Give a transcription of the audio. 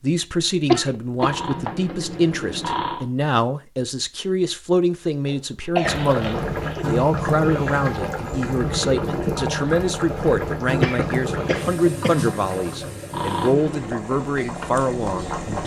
These proceedings had been watched with the deepest interest, and now, as this curious floating thing made its appearance among them, they all crowded around it in eager excitement. It was a tremendous report that rang in my ears like 100 thunder volleys, and rolled and reverberated far along, and